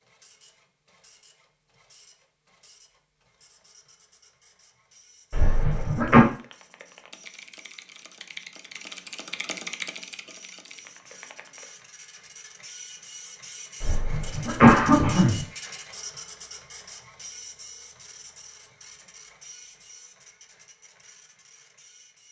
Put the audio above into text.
(no speech)